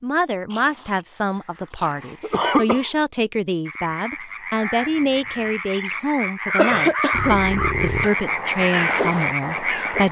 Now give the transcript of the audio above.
Mother must have some of the party, so you shall take her these, Bab, and Betty may carry baby home for the night. Find the serpent trail somewhere, but